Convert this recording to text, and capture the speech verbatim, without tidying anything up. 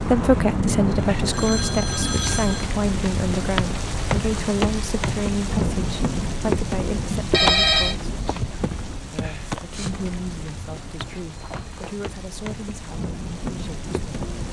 Then Fouquet descended about a score of steps which sank winding underground, and came to a long subterranean passage, lighted by imperceptible loopholes. There, the king who amused himself with his tree, but who had a sword in his hand and